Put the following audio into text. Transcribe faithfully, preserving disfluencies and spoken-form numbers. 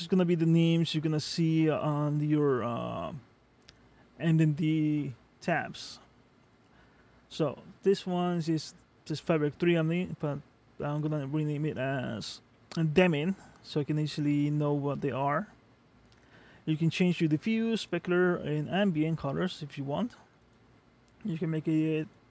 is gonna be the names you're gonna see on your uh, M and D tabs. So this one is just Fabric three only, but I'm gonna rename it as Demin, so you can easily know what they are. You can change your diffuse, specular, and ambient colors if you want. You can make it